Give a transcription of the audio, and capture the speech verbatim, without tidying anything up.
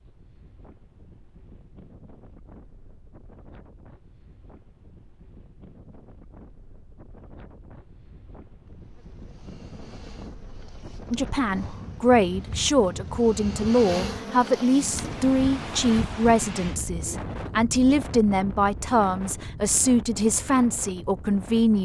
Japan, grade should, according to law, have at least three chief residences, and he lived in them by terms as suited his fancy or convenience.